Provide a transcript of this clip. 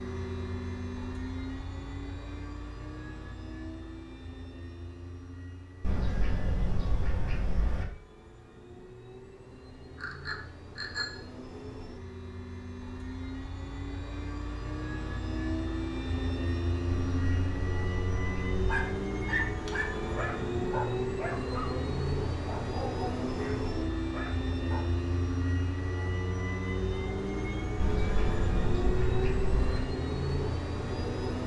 (no speech)